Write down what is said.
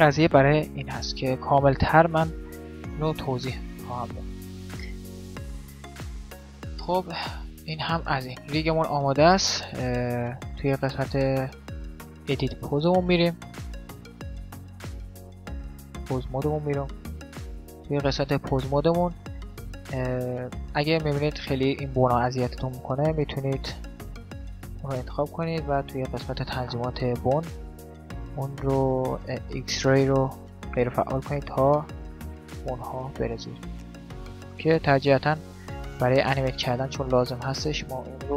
قضیه برای این هست که کاملتر من اینو توضیح خواهم داد. خب این هم از این ریگمون آماده است. توی قسمت ادیت پوزمون میریم، پوز مودمون میریم. توی قسمت پوز مودمون اگه میبینید خیلی این بنا اذیتتون میکنه میتونید اون رو انتخاب کنید و توی قسمت تنظیمات بن اون رو ایکس ری رو غیر فعال کنید تا اونها بره زیر، که ترجیحاً برای انیمیت کردن چون لازم هستش ما این رو